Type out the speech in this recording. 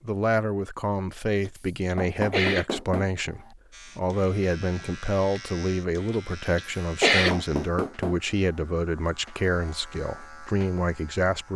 The latter, with calm faith, began a heavy explanation. Although he had been compelled to leave a little protection of stones and dirt to which he had devoted much care and skill, dream-like exasperation